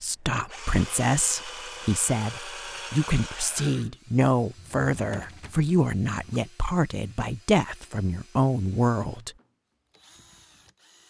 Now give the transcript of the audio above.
"Stop, princess," he said. "You can proceed no further, for you are not yet parted by death from your own world."